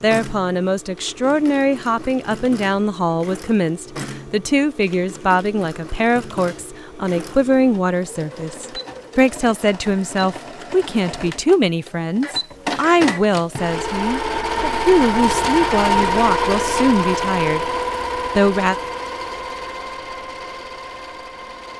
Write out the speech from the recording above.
Thereupon a most extraordinary hopping up and down the hall was commenced, the two figures bobbing like a pair of corks on a quivering water surface. Drakestail said to himself, "We can't be too many friends." "I will," says he, "but you who sleep while you walk will soon be tired." Though